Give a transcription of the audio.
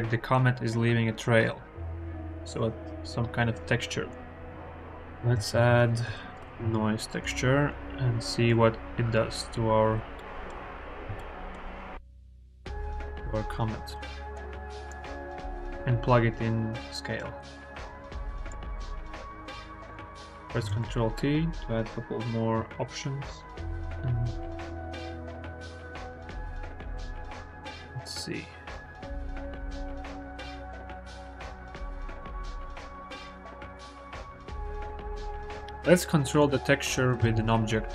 The comet is leaving a trail, so some kind of texture. Let's add noise texture and see what it does to our comet, and plug it in scale. Press Ctrl T to add a couple more options. Let's see. Let's control the texture with an object